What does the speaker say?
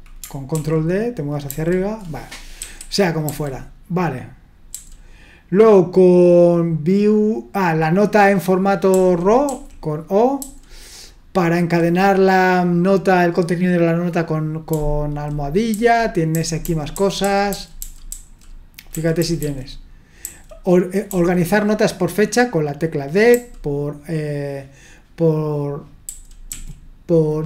Con control D te muevas hacia arriba, vale, sea como fuera, vale. Luego con view, la nota en formato RAW con O, para encadenar la nota, el contenido de la nota con almohadilla, tienes aquí más cosas, fíjate si tienes. Organizar notas por fecha con la tecla D, por